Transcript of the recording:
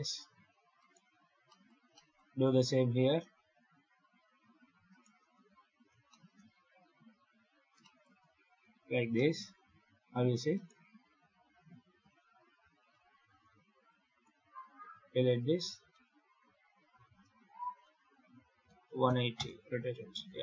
Do the same here. Like this. How you see? Delete this. 180 rotations.